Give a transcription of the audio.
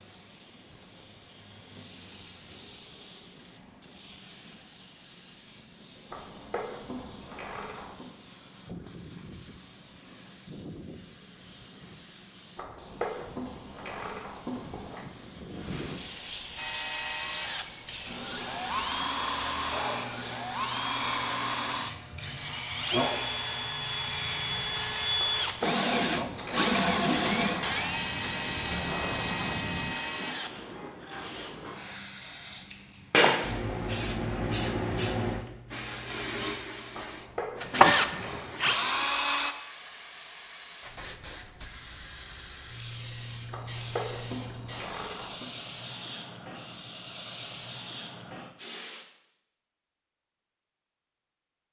(no speech)